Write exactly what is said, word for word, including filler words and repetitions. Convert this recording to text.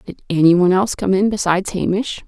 Did anyone else come in besides Hamish?